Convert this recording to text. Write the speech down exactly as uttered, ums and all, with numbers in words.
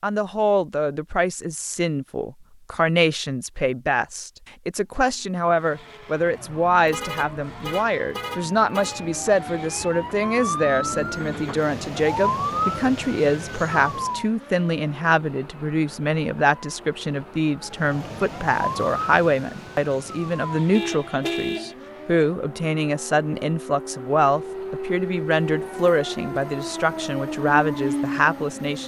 On the whole, though, the price is sinful. Carnations pay best. It's a question, however, whether it's wise to have them wired. There's not much to be said for this sort of thing, is there? Said Timothy Durrant to Jacob. The country is, perhaps, too thinly inhabited to produce many of that description of thieves termed footpads or highwaymen, titles even of the neutral countries, who, obtaining a sudden influx of wealth, appear to be rendered flourishing by the destruction which ravages the hapless nation